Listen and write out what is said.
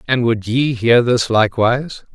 And would ye hear this likewise?